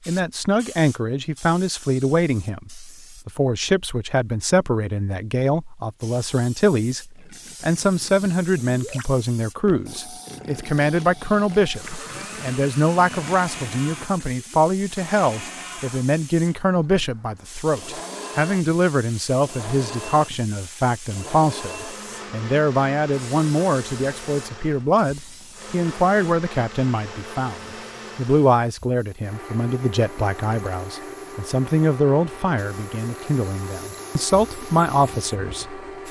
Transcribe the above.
In that snug anchorage he found his fleet awaiting him, the 4 ships which had been separated in that gale off the Lesser Antilles, and some 700 men composing their crews. It's commanded by Colonel Bishop, and there's no lack of rascals in your company follow you to hell if it meant getting Colonel Bishop by the throat. Having delivered himself of his decoction of fact and falsehood, and thereby added one more to the exploits of Peter Blood, he inquired where the captain might be found. The blue eyes glared at him from under the jet-black eyebrows, and something of their old fire began to kindle in them. "Consult my officers,"